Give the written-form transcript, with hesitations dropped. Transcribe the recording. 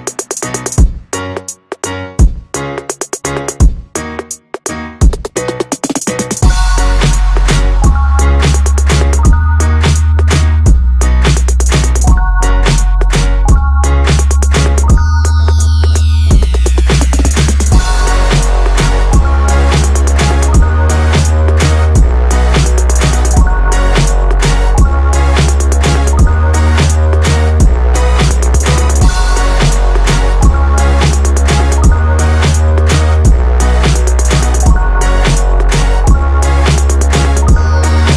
(no speech)